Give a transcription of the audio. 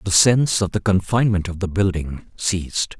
The sense of the confinement of the building ceased.